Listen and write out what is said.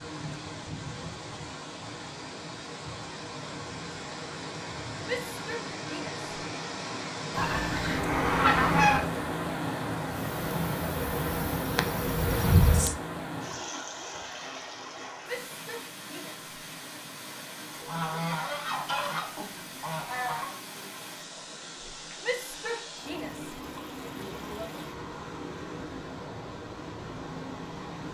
(no speech)